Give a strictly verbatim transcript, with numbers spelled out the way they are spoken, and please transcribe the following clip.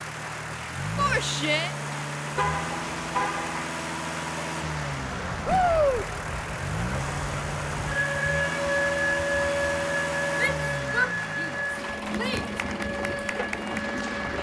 Horseshit! Woo!